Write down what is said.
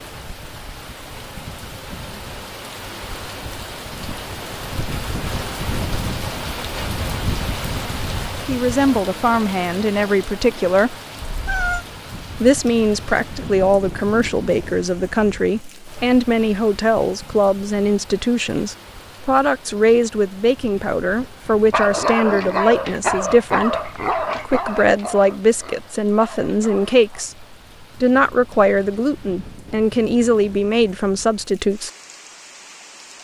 He resembled a farmhand in every particular. This means practically all the commercial bakers of the country, and many hotels, clubs, and institutions. Products raised with baking powder, for which our standard of lightness is different, quick breads like biscuits and muffins and cakes, do not require the gluten, and can easily be made from substitutes.